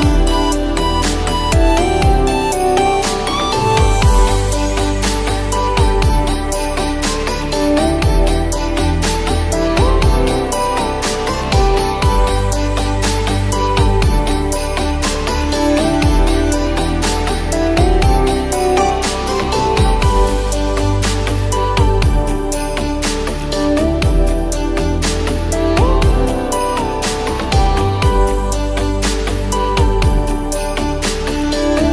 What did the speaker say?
(no speech)